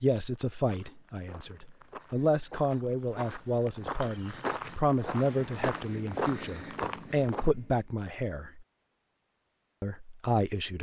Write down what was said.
"Yes, it's a fight," I answered. "Unless Conway will ask Wallace's pardon, promise never to hector me in future, and put back my hair." I issued